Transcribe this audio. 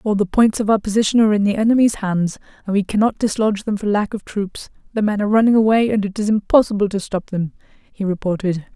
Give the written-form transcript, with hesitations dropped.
All the points of our position are in the enemy's hands, and we cannot dislodge them for lack of troops. The men are running away, and it is impossible to stop them," he reported.